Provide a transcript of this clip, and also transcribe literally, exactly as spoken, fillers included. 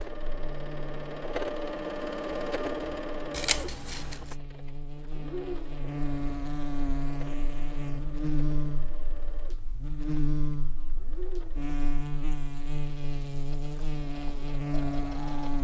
(no speech)